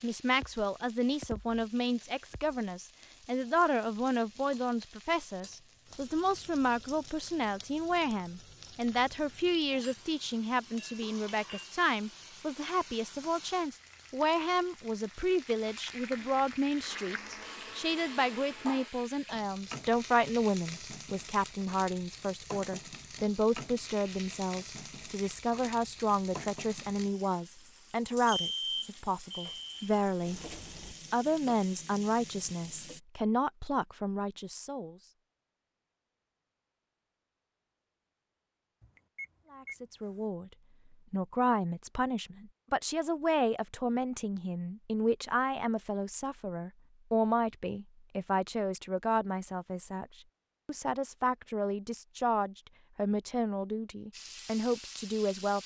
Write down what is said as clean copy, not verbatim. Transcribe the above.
Miss Maxwell, as the niece of one of Maine's ex-governors and the daughter of one of Boydon's professors, was the most remarkable personality in Wareham, and that her few years of teaching happened to be in Rebecca's time was the happiest of all chances. Wareham was a pretty village with a broad main street, shaded by great maples and elms. "Don't frighten the women," was Captain Harding's first order. Then both bestirred themselves to discover how strong the treacherous enemy was, and to rout it, if possible. Verily, other men's unrighteousness cannot pluck from righteous souls. Lacks its reward, nor crime its punishment. But she has a way of tormenting him in which I am a fellow sufferer, or might be, if I chose to regard myself as such, who satisfactorily discharged her maternal duty, and hopes to do as well